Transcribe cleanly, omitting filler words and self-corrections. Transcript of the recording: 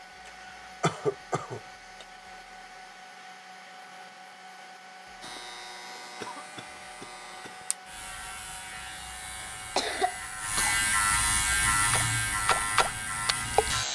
(no speech)